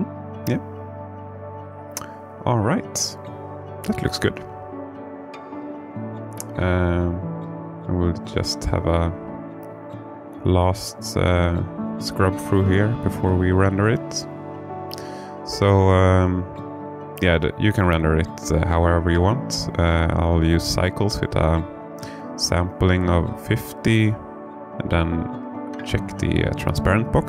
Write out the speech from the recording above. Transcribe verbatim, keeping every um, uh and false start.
Yeah. All right. That looks good. Um, we'll just have a last uh, scrub through here before we render it. So um, yeah, the, you can render it uh, however you want. Uh, I'll use cycles with a sampling of fifty, and then check the uh, transparent box.